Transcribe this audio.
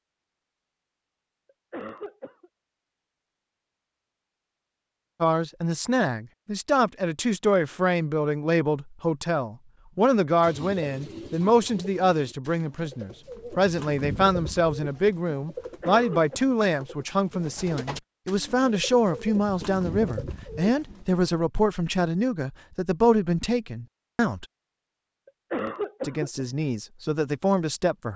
Cars and the snag. They stopped at a 2-story frame building labeled Hotel. One of the guards went in, then motioned to the others to bring the prisoners. Presently, they found themselves in a big room, lighted by 2 lamps which hung from the ceiling. It was found ashore a few miles down the river, and there was a report from Chattanooga that the boat had been taken. Out against his knees, so that they formed a step for her.